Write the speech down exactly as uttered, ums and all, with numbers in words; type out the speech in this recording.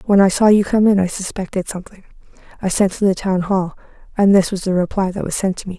When I saw you come in, I suspected something. I sent to the town hall, and this was the reply that was sent to me.